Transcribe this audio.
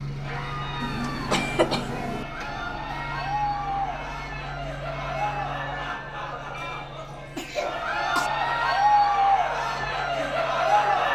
(no speech)